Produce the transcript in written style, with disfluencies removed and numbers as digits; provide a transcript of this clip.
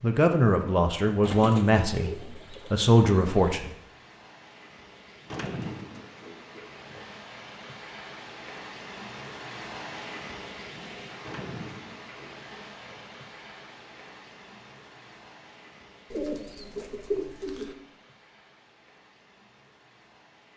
The governor of Gloucester was one Massey, a soldier of fortune.